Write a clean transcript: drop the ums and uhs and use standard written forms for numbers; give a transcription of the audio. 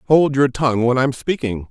Hold your tongue when I'm speaking.